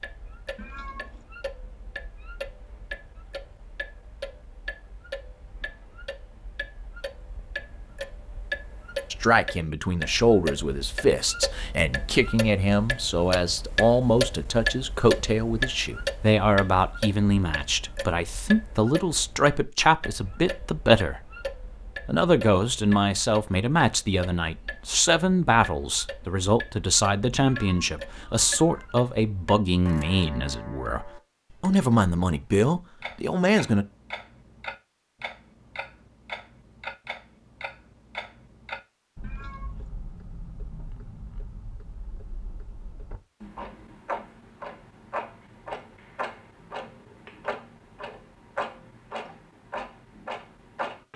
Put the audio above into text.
Strike him between the shoulders with his fists, and kicking at him so as almost to touch his coattail with his shoe. They are about evenly matched, but I think the little striped chap is a bit the better. Another ghost and myself made a match the other night. 7 battles, the result to decide the championship. A sort of a bugging main, as it were. Oh, never mind the money, Bill. The old man's gonna...